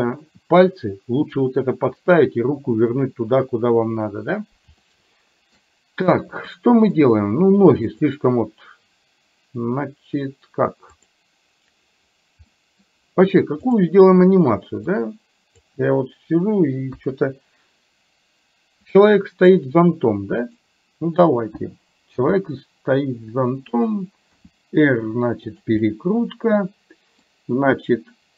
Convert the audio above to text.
пальцы, лучше вот это подставить и руку вернуть туда, куда вам надо, да? Так, что мы делаем? Ну, ноги слишком вот, значит, как? Вообще, какую сделаем анимацию, да? Я вот сижу и что-то... Человек стоит с зонтом, да? Ну, давайте. Человек стоит с зонтом. R, значит, перекрутка. Значит,